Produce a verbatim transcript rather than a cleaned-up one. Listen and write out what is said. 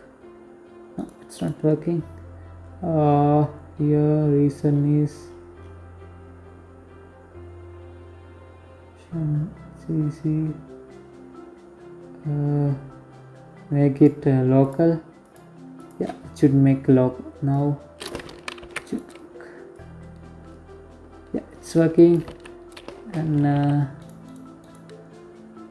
No, it's not working. Uh, here reason is C C. Uh, make it uh, local. Yeah, it should make local now. Yeah, it's working. And uh,